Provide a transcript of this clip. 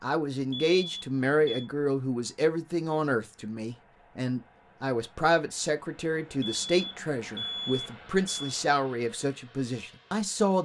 I was engaged to marry a girl who was everything on earth to me, and I was private secretary to the state treasurer with the princely salary of such a position. I saw